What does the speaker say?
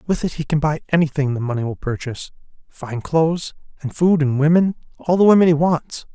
With it, he can buy anything the money will purchase. Fine clothes, and food and women, all the women he wants.